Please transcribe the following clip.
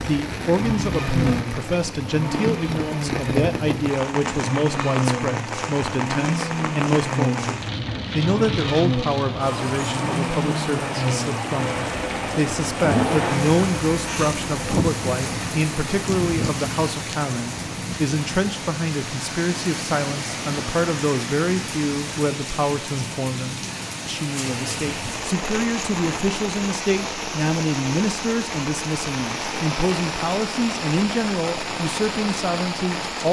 The organs of opinion professed a genteel ignorance of that idea which was most widespread, most intense, and most vulnerable. They know that their old power of observation over public servants has slipped from them. They suspect that the known gross corruption of public life, and particularly of the House of Commons, is entrenched behind a conspiracy of silence on the part of those very few who have the power to inform them. Machinery of the state, superior to the officials in the state, nominating ministers and dismissing them, imposing policies and in general usurping sovereignty.